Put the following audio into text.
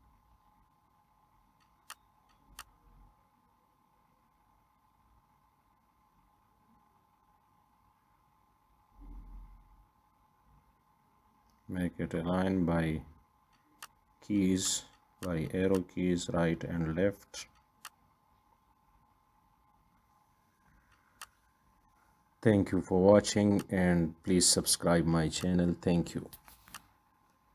Make it align by keys, by arrow keys, right and left. Thank you for watching, and please subscribe my channel. Thank you.